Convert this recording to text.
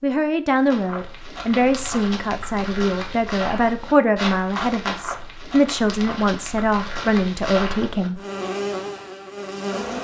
We hurried down the road, and very soon caught sight of the old beggar about 1/4 of a mile ahead of us, and the children at once set off, running to overtake him.